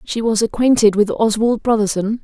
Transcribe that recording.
She was acquainted with Oswald Brotherson,